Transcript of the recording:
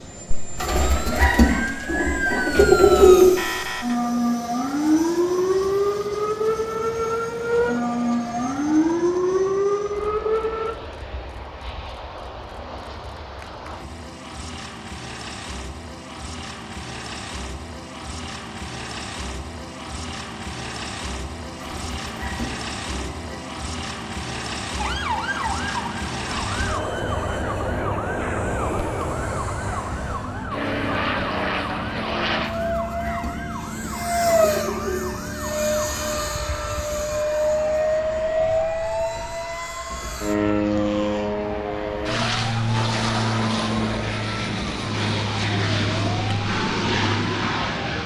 (no speech)